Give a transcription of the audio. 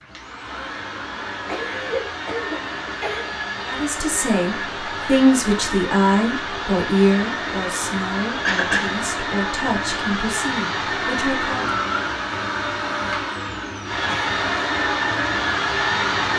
That is to say, things which the eye, or ear, or smell, or taste, or touch can perceive, which are called